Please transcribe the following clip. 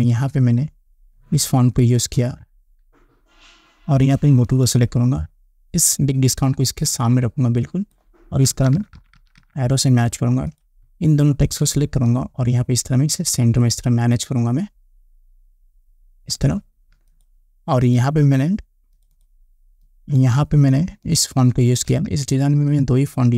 यहाँ पे मैंने इस फॉन्ट पे यूज़ किया और यहाँ पे मोटू को सेलेक्ट करूँगा, इस बिग डिस्काउंट को इसके सामने रखूँगा बिल्कुल, और इस तरह मैं एरो से मैच करूँगा। इन दोनों टेक्स्ट को सिलेक्ट करूँगा और यहाँ पे इस तरह मैं इसे सेंटर में इस तरह मैनेज करूँगा मैं इस तरह। और यहाँ पे मैंने इस फॉन्ट को यूज़ किया। इस डिज़ाइन में मैंने 2 ही फॉन्ट